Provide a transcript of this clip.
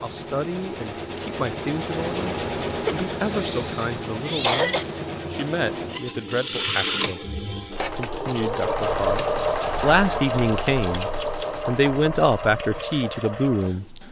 I'll study and keep my things in order, and be ever so kind to the little ones she met near the dreadful accident," continued Dr. Carr. Last evening came, and they went up after tea to the blue room.